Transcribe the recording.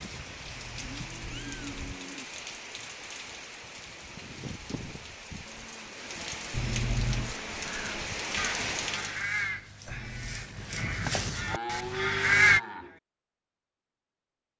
(no speech)